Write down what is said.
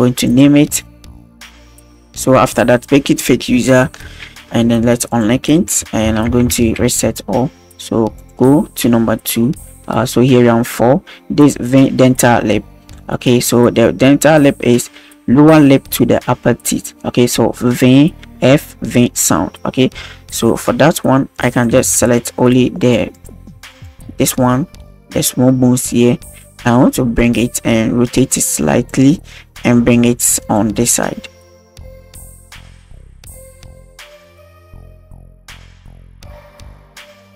going to name it. So after that, make it fake user, and then let's unlink it, and I'm going to reset all. So go to number 2. So here on 4, this dental lip. Okay, so the dental lip is lower lip to the upper teeth. Okay, so V F V sound. Okay, so for that one, I can just select only this one, the small bones here. I want to bring it and rotate it slightly and bring it on this side.